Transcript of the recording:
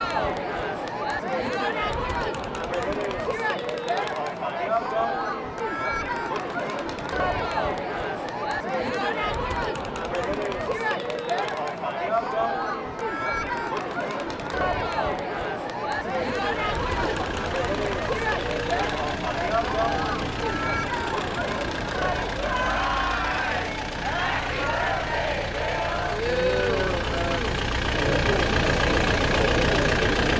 (no speech)